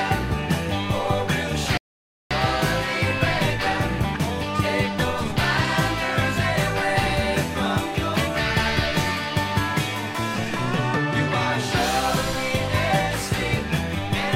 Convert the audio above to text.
(no speech)